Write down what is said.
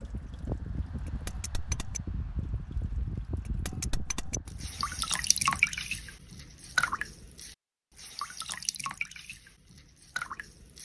(no speech)